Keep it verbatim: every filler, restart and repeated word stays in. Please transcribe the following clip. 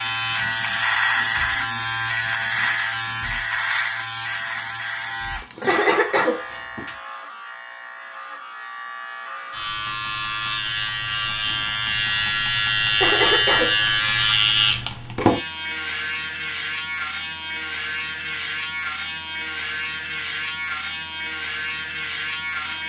(no speech)